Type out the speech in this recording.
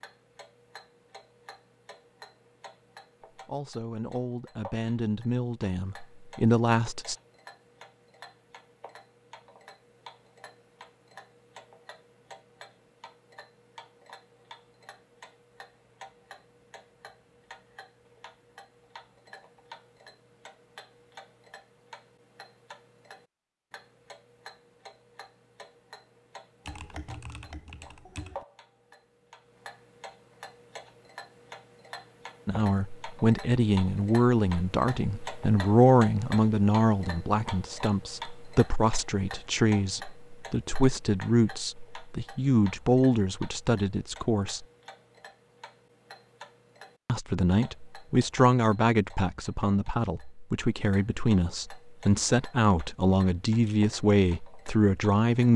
Also an old, abandoned mill dam in the last hour went eddying and whirling and darting and roaring among the gnarled and blackened stumps, the prostrate trees, the twisted roots, the huge boulders which studded its course. Last for the night, we strung our baggage packs upon the paddle, which we carried between us, and set out along a devious way through a driving